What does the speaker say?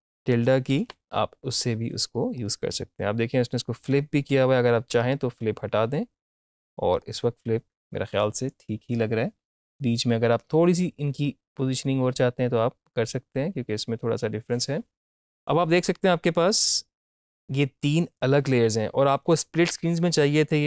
Tilde की आप उससे भी उसको यूज़ कर सकते हैं। आप देखें उसने इसको फ्लिप भी किया हुआ है, अगर आप चाहें तो फ्लिप हटा दें और इस वक्त फ्लिप मेरा ख्याल से ठीक ही लग रहा है। बीच में अगर आप थोड़ी सी इनकी पोजीशनिंग और चाहते हैं तो आप कर सकते हैं क्योंकि इसमें थोड़ा सा डिफरेंस है। अब आप देख सकते हैं आपके पास ये 3 अलग लेयर्स हैं और आपको स्प्लिट स्क्रीन्स में चाहिए थे